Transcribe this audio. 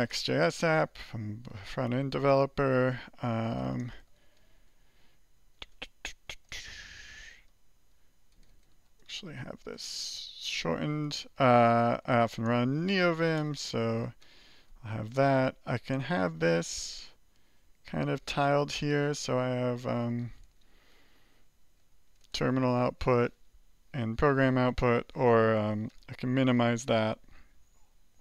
Next.js app. I'm a front-end developer. Actually have this shortened. I often run NeoVim, so I'll have that. I can have this kind of tiled here, so I have terminal output and program output, or I can minimize that